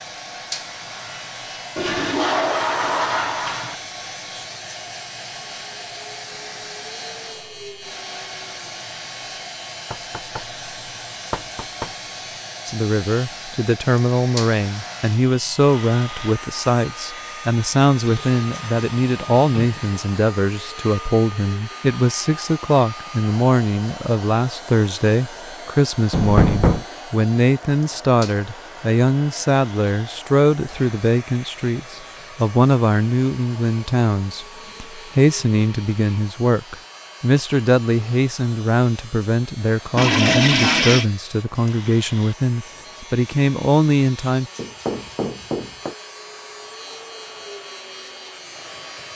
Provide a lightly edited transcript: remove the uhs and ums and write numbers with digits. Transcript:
to the river, to the terminal moraine, and he was so rapt with the sights and the sounds within that it needed all Nathan's endeavors to uphold him. It was 6 o'clock in the morning of last Thursday, Christmas morning, when Nathan Stoddard, a young saddler, strode through the vacant streets of one of our New England towns, hastening to begin his work. Mr. Dudley hastened round to prevent their causing any disturbance to the congregation within, but he came only in time